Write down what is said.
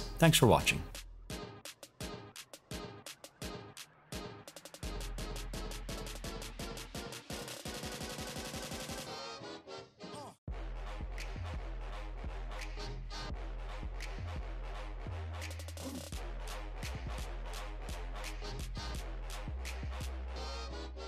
Thanks for watching.